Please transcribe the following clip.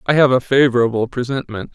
I have a favorable presentiment.